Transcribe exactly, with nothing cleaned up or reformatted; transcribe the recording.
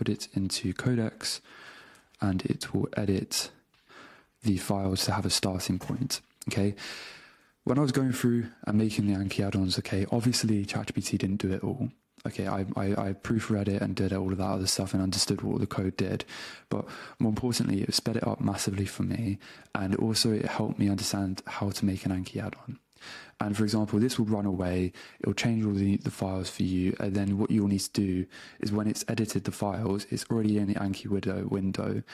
put it into Codex, and it will edit the files to have a starting point. Okay. When I was going through and making the Anki add-ons, okay, obviously ChatGPT didn't do it all. Okay, I, I, I proofread it and did all of that other stuff and understood what the code did. But more importantly, it sped it up massively for me. And also it helped me understand how to make an Anki add-on. And for example, this will run away, it'll change all the, the files for you. And then what you'll need to do is when it's edited the files, it's already in the Anki window.